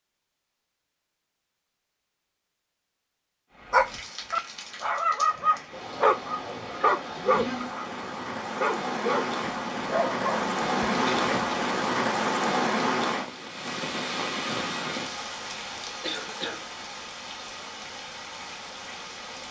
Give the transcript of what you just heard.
(no speech)